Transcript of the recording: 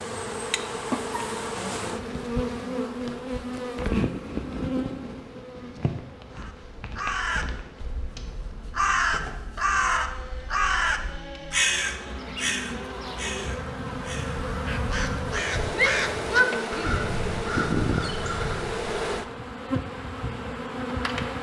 (no speech)